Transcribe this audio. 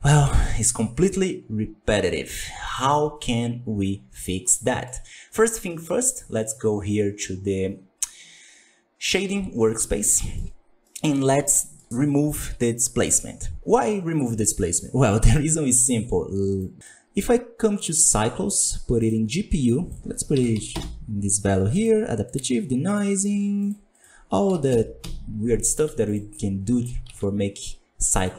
Well, it's completely repetitive. How can we fix that? First thing first, let's go here to the shading workspace and let's remove the displacement. Why remove the displacement? Well, the reason is simple. If I come to cycles, put it in GPU, let's put it in this value here, adaptive, denoising, all the weird stuff that we can do for make cycles